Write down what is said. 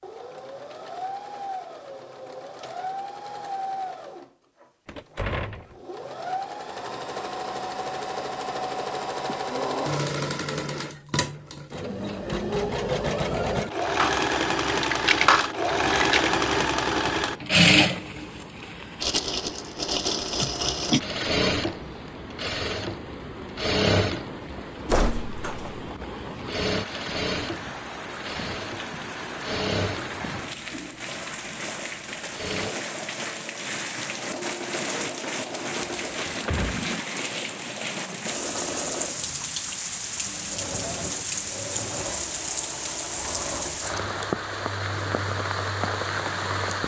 (no speech)